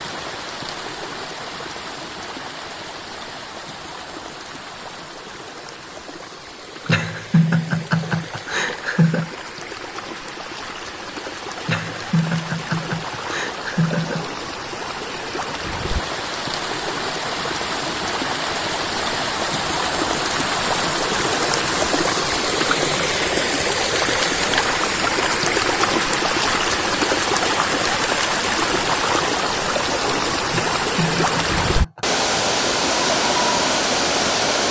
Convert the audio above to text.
(no speech)